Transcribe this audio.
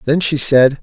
Then she said,